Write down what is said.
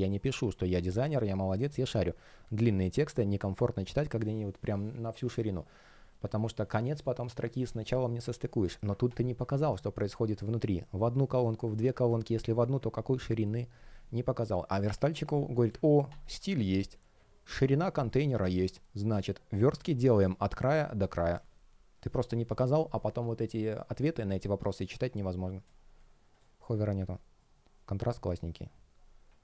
Я не пишу, что я дизайнер, я молодец, я шарю. Длинные тексты некомфортно читать, когда они вот прям на всю ширину. Потому что конец потом строки с началом не состыкуешь. Но тут ты не показал, что происходит внутри. В одну колонку, в две колонки. Если в одну, то какой ширины не показал. А верстальщику говорит: о, стиль есть, ширина контейнера есть. Значит, верстки делаем от края до края. Ты просто не показал, а потом вот эти ответы на эти вопросы читать невозможно. Ховера нету. Контраст классненький.